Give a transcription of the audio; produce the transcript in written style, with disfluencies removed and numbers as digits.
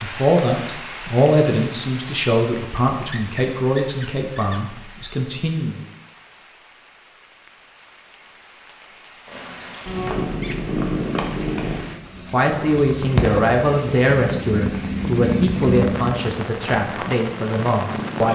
Before that, all evidence seems to show that the part between Cape Royds and Cape Barne is continuing. Quietly awaiting the arrival of their rescuer, who was equally unconscious of the trap laid for the long.